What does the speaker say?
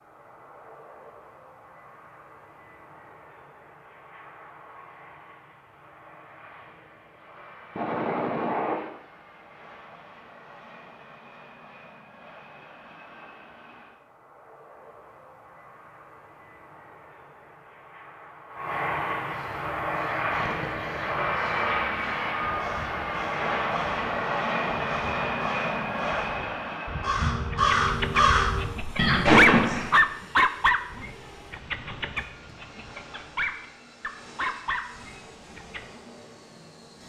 (no speech)